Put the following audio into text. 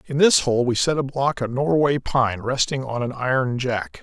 In this hole we set a block of Norway pine resting on an iron jack.